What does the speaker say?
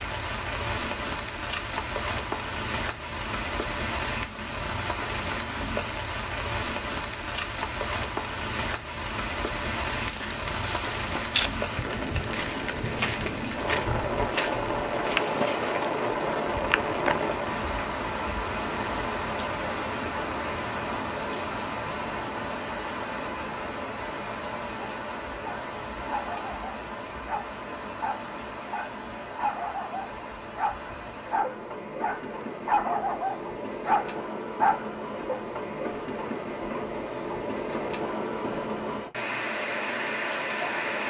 (no speech)